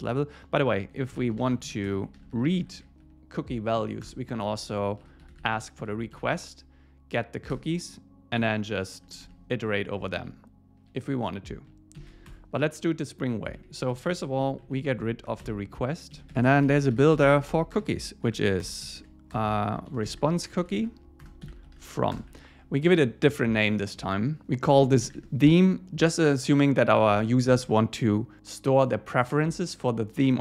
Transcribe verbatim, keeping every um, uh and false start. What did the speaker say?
level. By the way, if we want to read cookie values, we can also ask for the request, get the cookies, and then just iterate over them if we wanted to. But let's do it the Spring way. So first of all, we get rid of the request. And then there's a builder for cookies, which is uh, response cookie from. We give it a different name this time. We call this theme, just assuming that our users want to store their preferences for the theme